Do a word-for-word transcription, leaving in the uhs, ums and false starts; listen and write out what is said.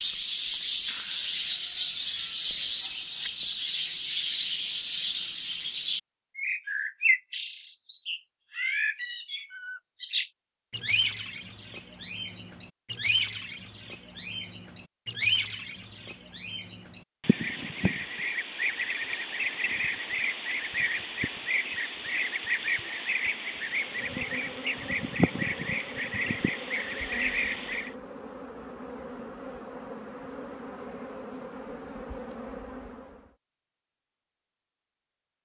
(no speech)